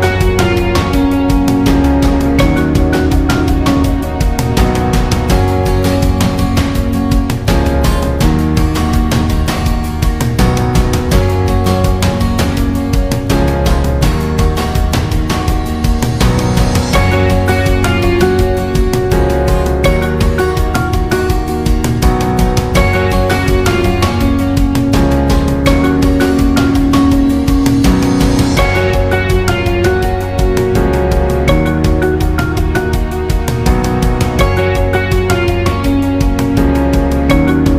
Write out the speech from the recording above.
(no speech)